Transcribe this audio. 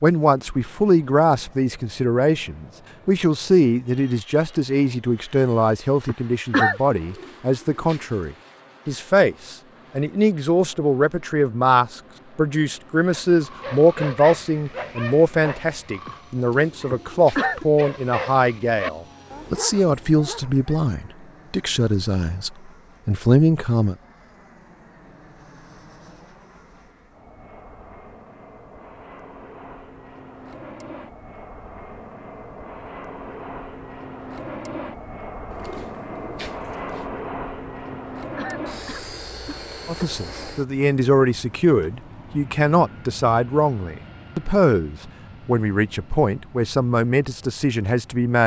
When once we fully grasp these considerations, we shall see that it is just as easy to externalize healthy conditions of body as the contrary. His face, an inexhaustible repertory of masks, produced grimaces more convulsing and more fantastic than the rents of a cloth torn in a high gale. Let's see how it feels to be blind. Dick shut his eyes, and Flaming Comet hypothesis that the end is already secured, you cannot decide wrongly. Suppose, when we reach a point where some momentous decision has to be made,